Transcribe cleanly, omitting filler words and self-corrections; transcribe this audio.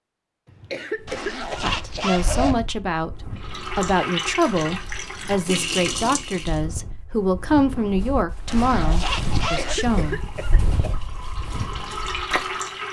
know so much about your trouble as this great doctor does, who will come from New York tomorrow, is shown.